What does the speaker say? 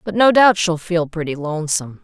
but no doubt she'll feel pretty lonesome.